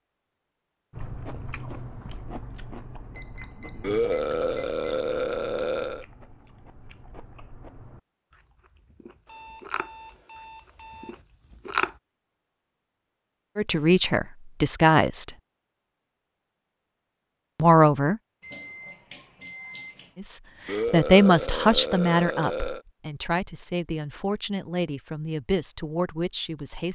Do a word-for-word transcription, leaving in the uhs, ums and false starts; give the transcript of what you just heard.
To reach her, disguised. Moreover, that they must hush the matter up, and try to save the unfortunate lady from the abyss toward which she was hastening.